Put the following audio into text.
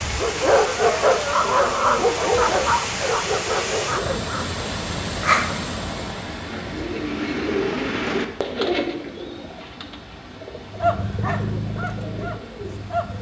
(no speech)